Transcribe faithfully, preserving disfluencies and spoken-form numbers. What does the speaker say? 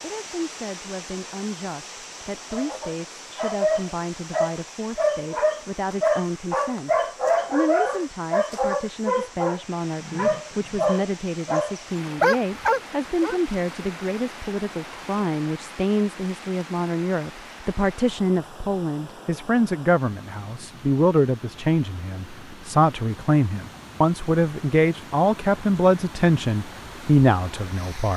It has been said to have been unjust that three states should have combined to divide a fourth state without its own consent. And in recent times, the partition of the Spanish monarchy, which was meditated in sixteen ninety-eight, has been compared to the greatest political crime which stains the history of modern Europe, the partition of Poland. His friends at Government House, bewildered at this change in him, sought to reclaim him. Once would have engaged all Captain Blood's attention, he now took no part.